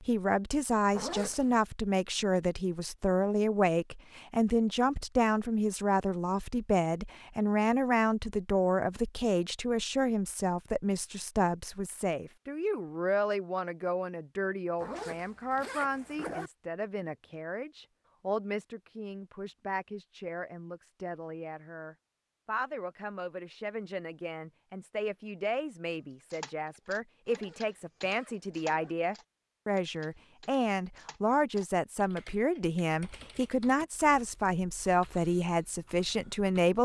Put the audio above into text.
He rubbed his eyes just enough to make sure that he was thoroughly awake, and then jumped down from his rather lofty bed and ran around to the door of the cage to assure himself that Mr. Stubbs was safe. Do you really want to go in a dirty old tram car, Phronsie, instead of in a carriage? Old Mr. King pushed back his chair and looked steadily at her. Father will come over to Scheveningen again and stay a few days, maybe, said Jasper, if he takes a fancy to the idea. Treasure, and, large as that sum appeared to him, he could not satisfy himself that he had sufficient to enable